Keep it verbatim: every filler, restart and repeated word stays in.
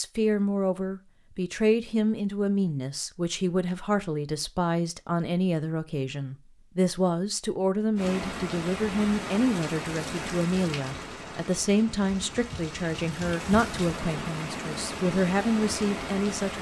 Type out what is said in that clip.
Fear, moreover, betrayed him into a meanness which he would have heartily despised on any other occasion. This was to order the maid to deliver him any letter directed to Amelia, at the same time strictly charging her not to acquaint her mistress with her having received any such